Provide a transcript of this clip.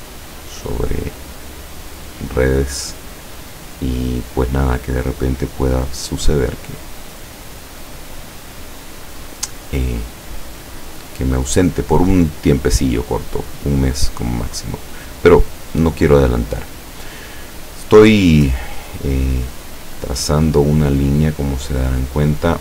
sobre redes, y pues nada, que de repente pueda suceder que me ausente por un tiempecillo corto, un mes como máximo, pero no quiero adelantar. Estoy trazando una línea, como se darán cuenta,